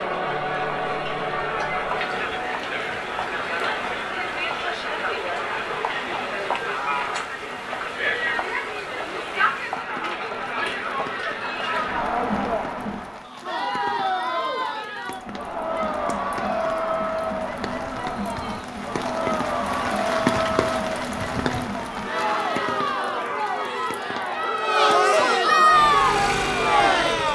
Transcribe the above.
(no speech)